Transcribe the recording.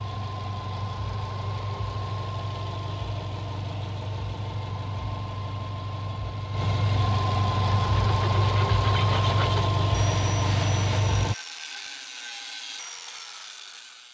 (no speech)